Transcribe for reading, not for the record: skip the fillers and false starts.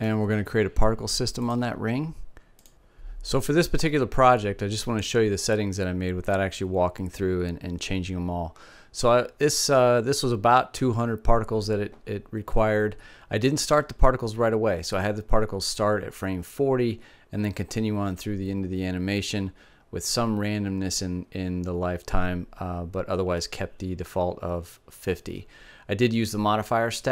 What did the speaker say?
and we're going to create a particle system on that ring. So for this particular project, I just want to show you the settings that I made without actually walking through and changing them all. So this was about 200 particles that it required. I didn't start the particles right away, so I had the particles start at frame 40 and then continue on through the end of the animation with some randomness in the lifetime, but otherwise kept the default of 50. I did use the modifier step.